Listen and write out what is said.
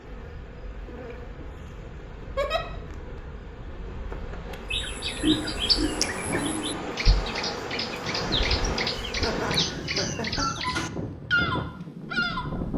(no speech)